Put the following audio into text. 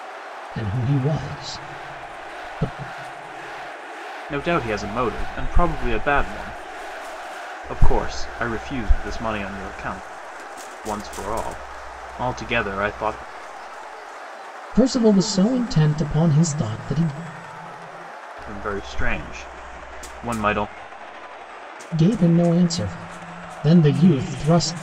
and who he was. No doubt he has a motive, and probably a bad one. Of course, I refused this money on your account, once for all. Altogether, I thought... Percival was so intent upon his thought that he... Very strange. One might... Gave him no answer. Then the youth thrust